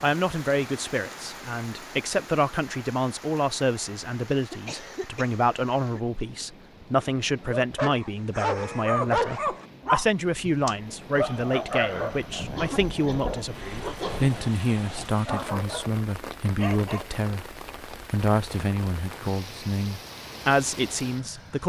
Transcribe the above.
I am not in very good spirits, and, except that our country demands all our services and abilities to bring about an honourable peace, nothing should prevent my being the bearer of my own letter. I send you a few lines, wrote in the late gale, which I think you will not disapprove. Linton here started from his slumber in bewildered terror, and asked if anyone had called his name. As, it seems, the